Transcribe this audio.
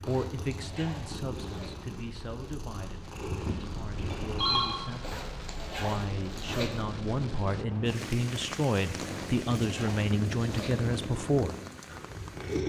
or if extended substance could be so divided into parts that were really separate, why should not one part admit of being destroyed, the others remaining joined together as before?